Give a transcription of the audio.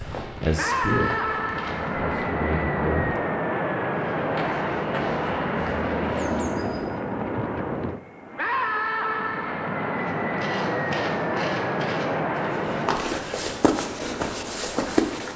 as spirit of the living word.